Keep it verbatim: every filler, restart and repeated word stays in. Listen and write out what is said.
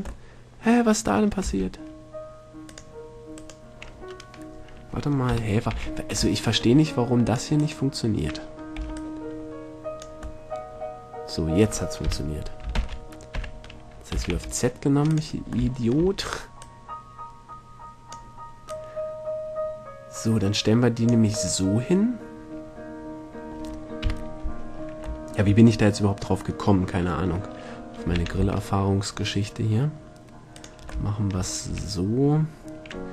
Hä, was ist da denn passiert? Warte mal, hä? Also ich verstehe nicht, warum das hier nicht funktioniert. So, jetzt hat's funktioniert. Das heißt, wir auf Z genommen, ich Idiot. So, dann stellen wir die nämlich so hin. Ja, wie bin ich da jetzt überhaupt drauf gekommen? Keine Ahnung. Auf meine Grillerfahrungsgeschichte hier. Machen wir es so.